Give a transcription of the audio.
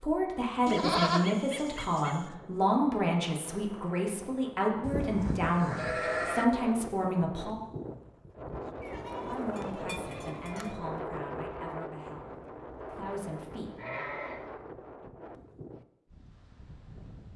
Toward the head of this magnificent column, long branches sweep gracefully outward and downward, sometimes forming a palm. Far more impressive than any palm crown I ever beheld. 1,000 feet.